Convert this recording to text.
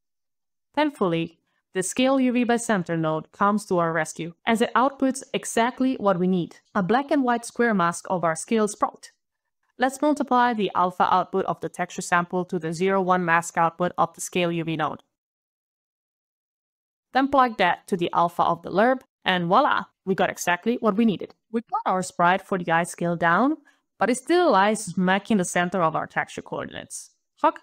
Thankfully, the Scale UV by Center node comes to our rescue, as it outputs exactly what we need, a black and white square mask of our scale sprout. Let's multiply the alpha output of the texture sample to the 0,1 mask output of the Scale UV node. Then plug that to the alpha of the lerb, and voila, we got exactly what we needed. We got our sprite for the eye scale down, but it still lies smack in the center of our texture coordinates. How can